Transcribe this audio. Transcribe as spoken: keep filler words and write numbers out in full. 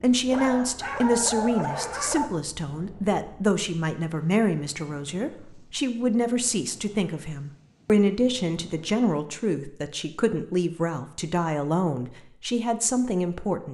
and she announced in the serenest, simplest tone that, though she might never marry Mister Rozier, she would never cease to think of him. In addition to the general truth that she couldn't leave Ralph to die alone, she had something important